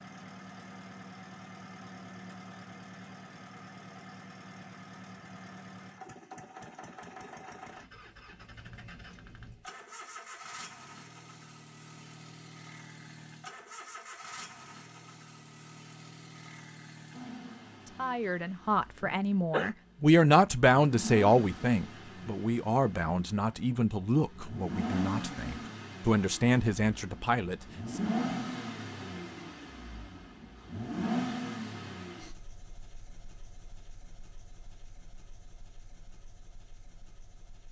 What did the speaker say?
Tired and hot for any more. We are not bound to say all we think, but we are bound not even to look what we do not think. To understand his answer to Pilate,